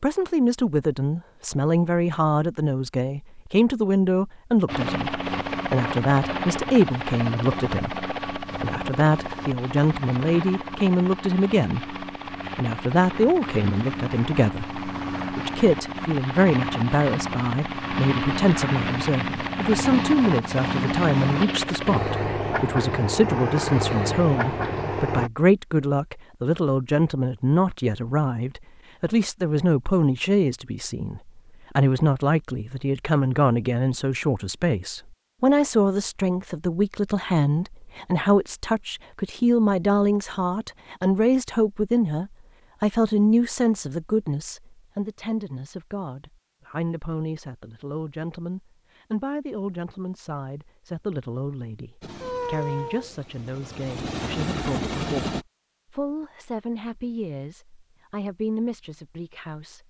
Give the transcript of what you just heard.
Presently Mr. Witherden, smelling very hard at the nosegay, came to the window and looked at him, and after that Mr. Abel came and looked at him, and after that the old gentleman lady came and looked at him again, and after that they all came and looked at him together, which Kit, feeling very much embarrassed by, made a pretence of not observing. It was some 2 minutes after the time when he reached the spot, which was a considerable distance from his home, but by great good luck the little old gentleman had not yet arrived. At least there was no pony chaise to be seen, and it was not likely that he had come and gone again in so short a space. When I saw the strength of the weak little hand, and how its touch could heal my darling's heart and raised hope within her, I felt a new sense of the goodness and the tenderness of God. Behind the pony sat the little old gentleman, and by the old gentleman's side sat the little old lady, carrying just such a nosegay as she had brought before. Full 7 happy years I have been the mistress of Bleak House,